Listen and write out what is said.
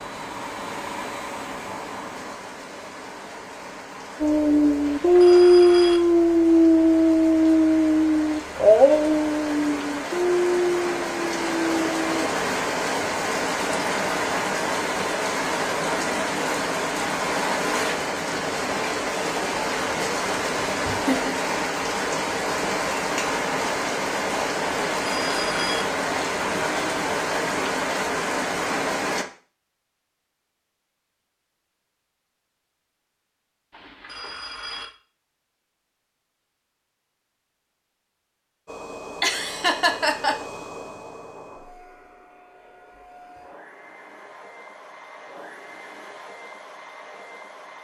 (no speech)